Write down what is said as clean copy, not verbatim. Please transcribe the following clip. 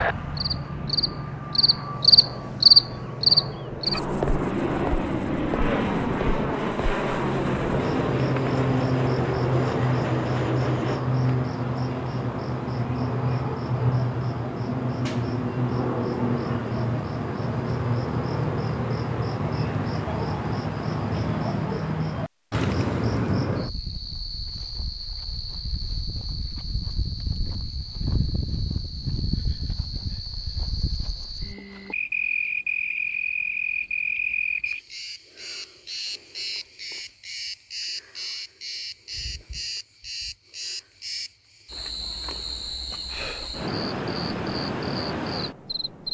(no speech)